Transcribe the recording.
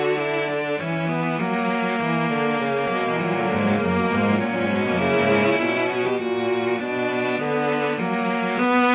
(no speech)